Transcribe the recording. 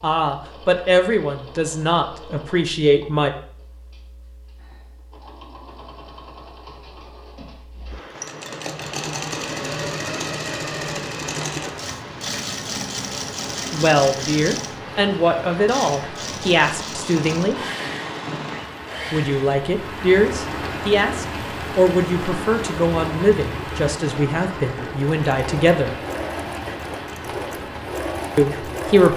Ah, but everyone does not appreciate my... Well, dear, and what of it all? He asked soothingly. Would you like it, dears? He asked. Or would you prefer to go on living just as we have been, you and I together? He replied.